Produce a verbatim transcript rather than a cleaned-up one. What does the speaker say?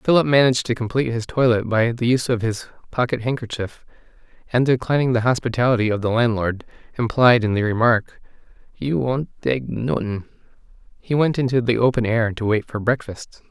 Philip managed to complete his toilet by the use of his pocket handkerchief, and declining the hospitality of the landlord implied in the remark, "You won't take none," he went into the open air to wait for breakfast.